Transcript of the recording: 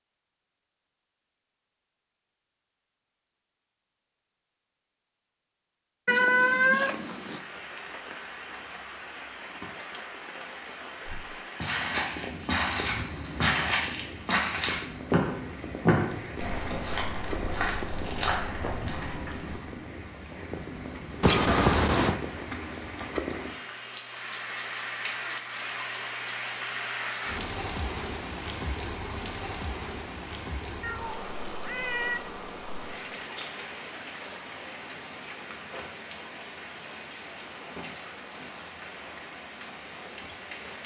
(no speech)